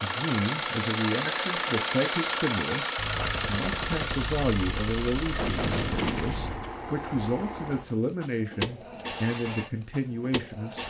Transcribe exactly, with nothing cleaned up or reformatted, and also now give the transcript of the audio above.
Z is a reaction to the psychic stimulus must have the value of a releasing stimulus, which results in its elimination and in the continuation of